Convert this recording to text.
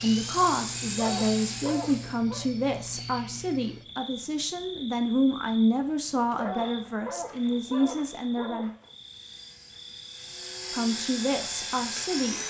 And because is that they still we come to this, our city, a physician than whom I never saw a better versed in diseases and their come to this, our city,